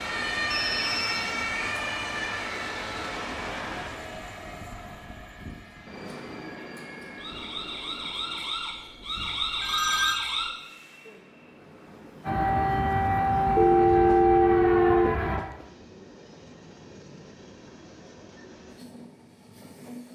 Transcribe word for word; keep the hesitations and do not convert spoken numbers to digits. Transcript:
(no speech)